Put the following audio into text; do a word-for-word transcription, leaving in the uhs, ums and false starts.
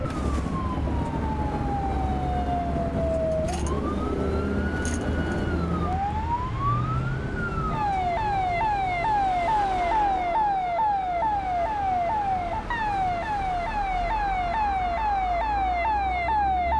(no speech)